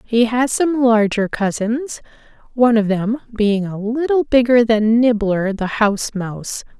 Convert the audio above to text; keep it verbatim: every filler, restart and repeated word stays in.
He has some larger cousins, one of them being a little bigger than Nibbler the house mouse.